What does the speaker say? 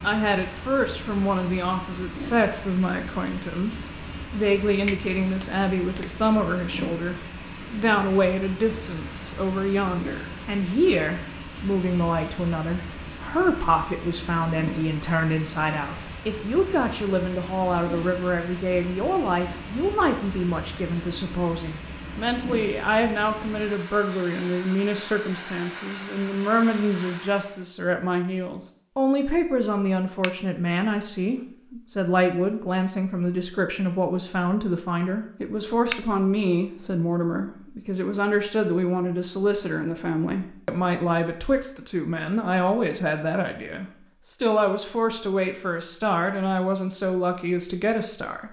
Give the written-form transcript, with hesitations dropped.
I had it first from one of the opposite sex of my acquaintance, vaguely indicating Miss Abby with his thumb over his shoulder, down away at a distance over yonder. And here, moving the light to another, her pocket was found empty and turned inside out. If you'd got your living to haul out of the river every day of your life, you mightn't be much given to supposing. Mentally, I have now committed a burglary under the meanest circumstances, and the myrmidons of justice are at my heels. Only papers on the unfortunate man, I see, said Lightwood, glancing from the description of what was found to the finder. It was forced upon me, said Mortimer, because it was understood that we wanted a solicitor in the family. It might lie betwixt the two men. I always had that idea. Still, I was forced to wait for a start, and I wasn't so lucky as to get a start.